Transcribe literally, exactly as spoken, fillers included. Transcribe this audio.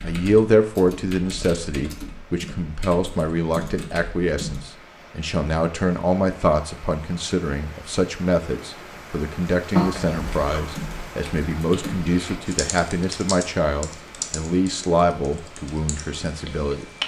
I yield therefore to the necessity which compels my reluctant acquiescence, and shall now turn all my thoughts upon considering of such methods for the conducting this enterprise as may be most conducive to the happiness of my child and least liable to wound her sensibility.